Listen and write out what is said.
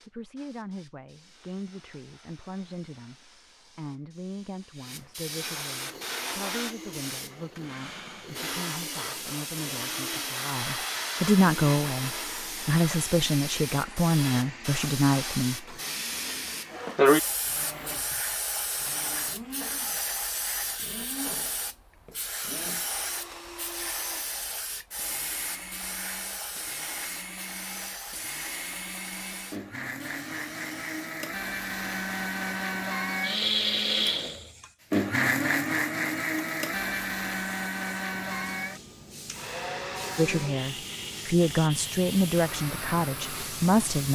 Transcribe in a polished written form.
He proceeded on his way, gained the trees, and plunged into them, and, leaning against one, stood wickedly, Calvary at the window, looking out, as she came herself and opened the door to Mr. Carlyle. It did not go away. I had a suspicion that she had got Thorn there, though she denied it to me. Richard Hare, if he had gone straight in the direction of the cottage, must have